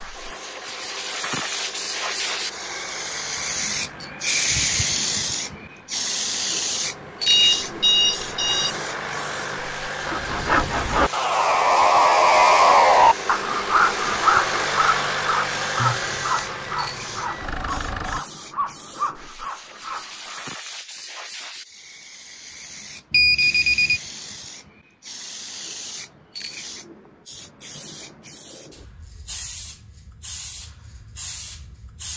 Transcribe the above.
(no speech)